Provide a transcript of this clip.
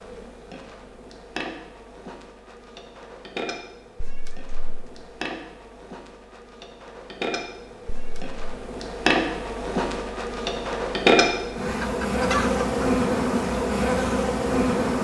(no speech)